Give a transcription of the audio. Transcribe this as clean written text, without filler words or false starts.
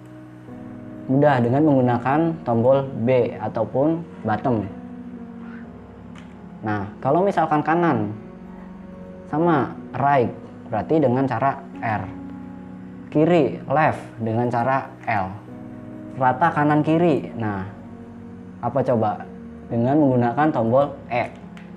Mudah dengan menggunakan tombol B ataupun bottom. Nah, kalau misalkan kanan sama right, berarti dengan cara R. Kiri left dengan cara L. Rata kanan kiri. Nah, apa coba? Dengan menggunakan tombol E.